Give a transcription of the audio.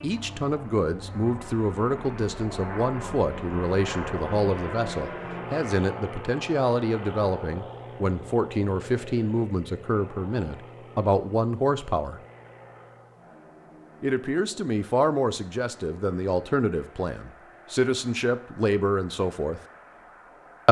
Each ton of goods moved through a vertical distance of 1 foot in relation to the hull of the vessel has in it the potentiality of developing, when 14 or 15 movements occur per minute, about 1 horsepower. It appears to me far more suggestive than the alternative plan: citizenship, labor, and so forth.